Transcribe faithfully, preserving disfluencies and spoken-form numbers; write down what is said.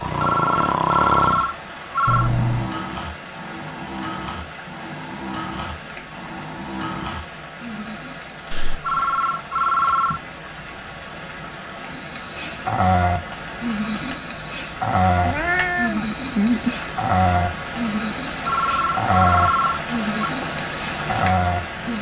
(no speech)